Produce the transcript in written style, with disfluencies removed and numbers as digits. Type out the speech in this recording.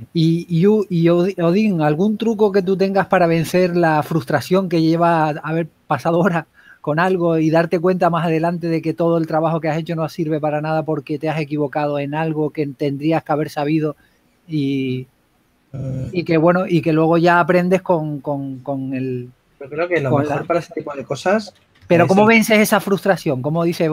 Y Odín, ¿algún truco que tú tengas para vencer la frustración que lleva haber pasado horas con algo y darte cuenta más adelante de que todo el trabajo que has hecho no sirve para nada porque te has equivocado en algo que tendrías que haber sabido y que bueno, y que luego ya aprendes con el... Yo creo que lo mejor para ese tipo de cosas... Pero ¿cómo vences esa frustración? ¿Cómo dices,